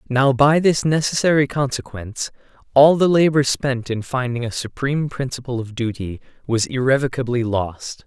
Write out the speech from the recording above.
Now by this necessary consequence, all the labor spent in finding a supreme principle of duty was irrevocably lost.